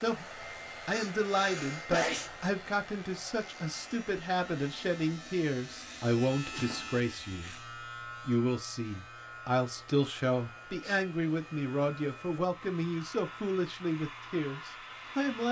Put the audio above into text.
though I am delighted, but I've got into such a stupid habit of shedding tears. I won't disgrace you. You will see. I'll still show. Be angry with me, Rodya, for welcoming you so foolishly with tears. I am